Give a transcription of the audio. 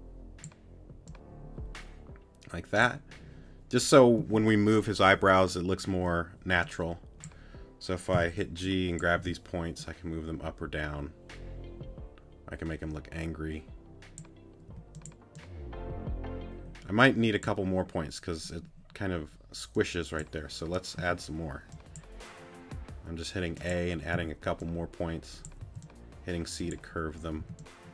Like that. Just so when we move his eyebrows, it looks more natural. So if I hit G and grab these points, I can move them up or down. I can make him look angry. I might need a couple more points because it kind of squishes right there. So let's add some more. I'm just hitting A and adding a couple more points. Hitting C to curve them.